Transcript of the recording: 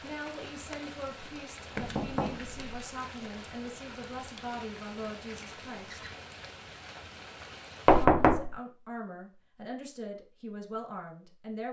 Now will you send for a priest, that we may receive our sacrament and receive the blessed body of our Lord Jesus Christ. Paul put his armor, and understood he was well armed, and thereby